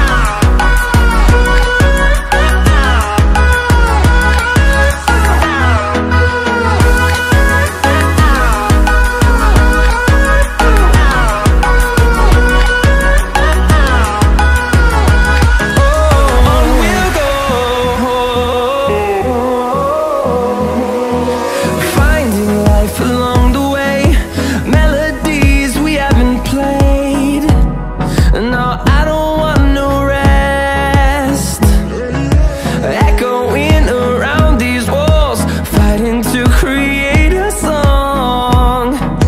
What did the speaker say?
(no speech)